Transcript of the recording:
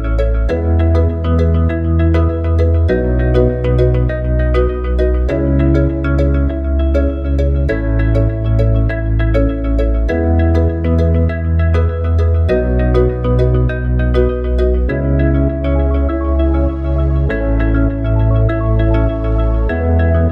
(no speech)